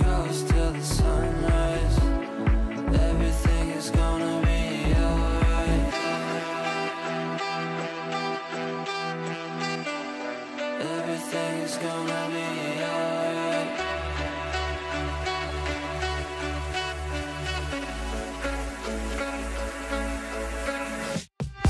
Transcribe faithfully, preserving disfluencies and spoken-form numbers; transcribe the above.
goes till the sunrise. Everything is gonna be alright. Everything is gonna be alright.